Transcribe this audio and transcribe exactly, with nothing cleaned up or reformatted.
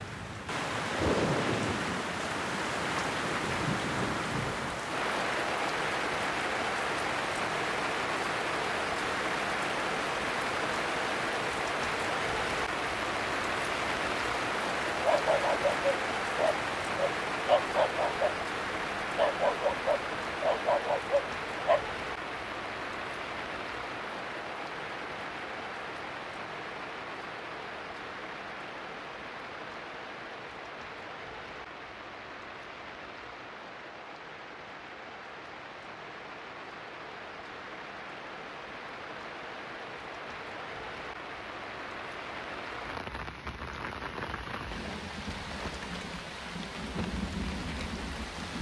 (no speech)